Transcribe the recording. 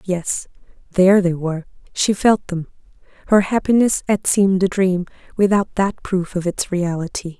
Yes, there they were. She felt them. Her happiness had seemed a dream without that proof of its reality.